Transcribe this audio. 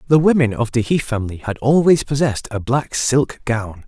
The women of the He family had always possessed a black silk gown.